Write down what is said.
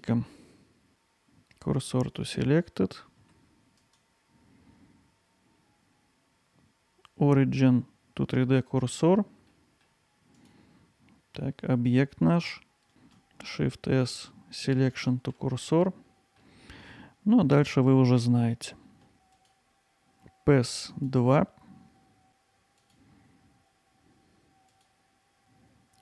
cursor to selected, origin to 3D cursor. Так, объект наш. Shift-S, selection to cursor. Ну, а дальше вы уже знаете. PES 2.